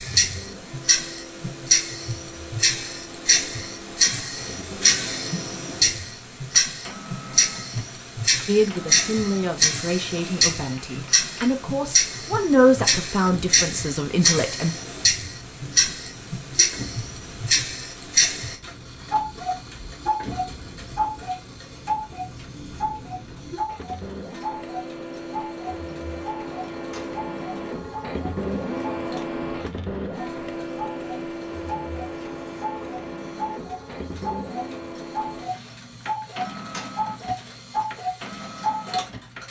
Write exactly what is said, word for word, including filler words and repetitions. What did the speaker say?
With a thin layer of ingratiating urbanity. And of course, one knows that profound differences of intellect and